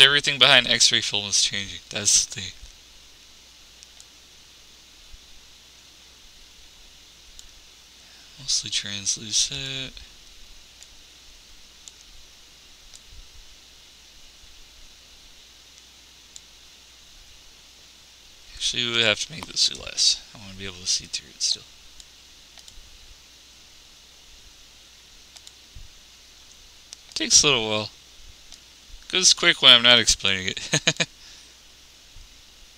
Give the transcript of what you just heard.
Everything behind X-ray film is changing. That's the thing. Mostly translucent. Actually, we would have to make this less. I want to be able to see through it still. Takes a little while. Goes quick when I'm not explaining it.